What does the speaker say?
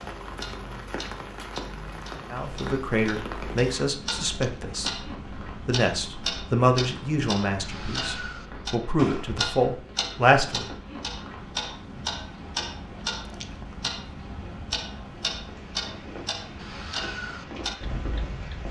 The mouth of the crater makes us suspect this. The nest, the mother's usual masterpiece, will prove it to the full. Lastly,